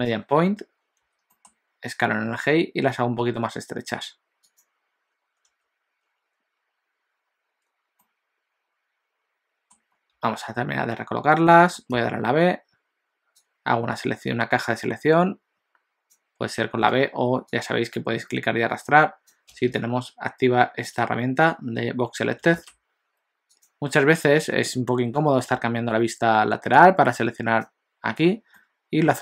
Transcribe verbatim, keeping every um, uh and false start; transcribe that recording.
median point, escalo en el height y las hago un poquito más estrechas. Vamos a terminar de recolocarlas, voy a dar a la B, hago una selección, una caja de selección, puede ser con la B o ya sabéis que podéis clicar y arrastrar si tenemos activa esta herramienta de Box Selected. Muchas veces es un poco incómodo estar cambiando la vista lateral para seleccionar aquí y la